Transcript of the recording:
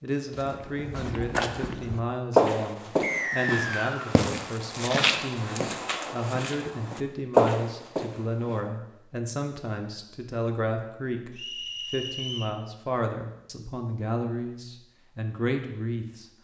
It is about 350 miles long and is navigable for small steamers 150 miles to Glenora and sometimes to Telegraph Creek, 15 miles farther. Upon the galleries and great wreaths